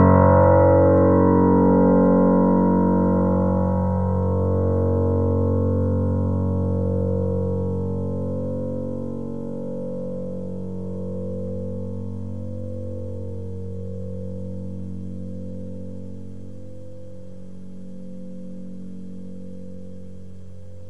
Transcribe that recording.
(no speech)